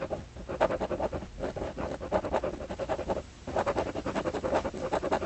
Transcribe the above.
(no speech)